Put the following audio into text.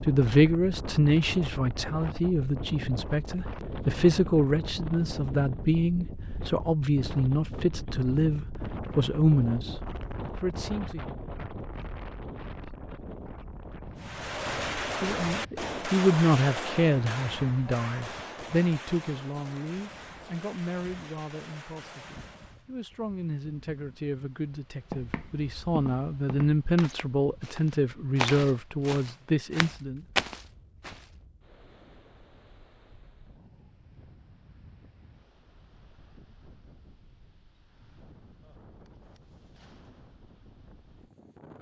To the vigorous, tenacious vitality of the Chief Inspector, the physical wretchedness of that being, so obviously not fitted to live, was ominous, for it seemed to him he would not have cared how soon he died. Then he took his long leave and got married rather impulsively. He was strong in his integrity of a good detective, but he saw now that an impenetrable, attentive reserve towards this incident